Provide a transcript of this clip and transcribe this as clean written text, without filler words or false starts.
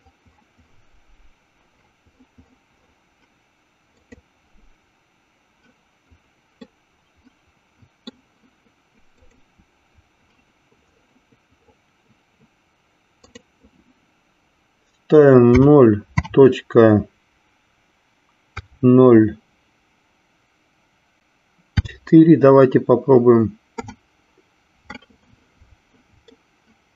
Ставим 0.04. Давайте попробуем.